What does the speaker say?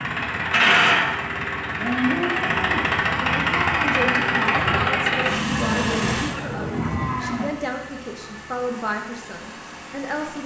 She went down to the kitchen, followed by her son, and Elsie